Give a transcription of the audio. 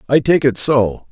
I take it so.